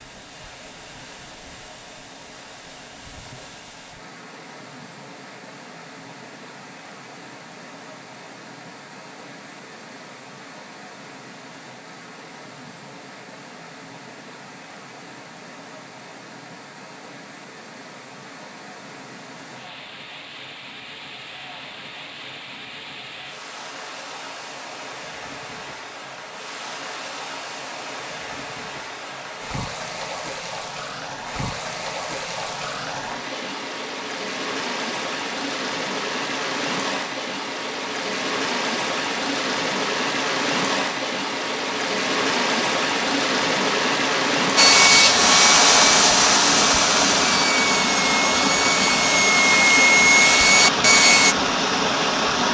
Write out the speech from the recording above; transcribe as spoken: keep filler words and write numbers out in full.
(no speech)